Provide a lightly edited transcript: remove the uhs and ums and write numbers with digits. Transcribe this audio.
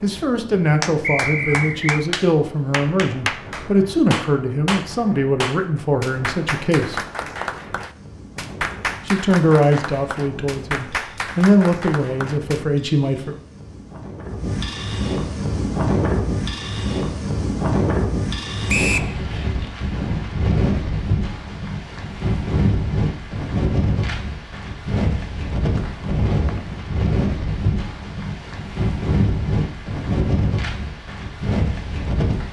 His first and natural thought had been that she was ill from her immersion, but it soon occurred to him that somebody would have written for her in such a case. She turned her eyes doubtfully towards him, and then looked away as if afraid she might